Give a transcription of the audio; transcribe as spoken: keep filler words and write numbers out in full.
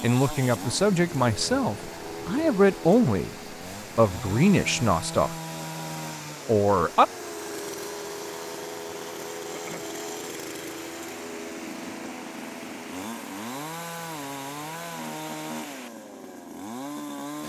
In looking up the subject myself, I have read only of greenish Nostoc, or up.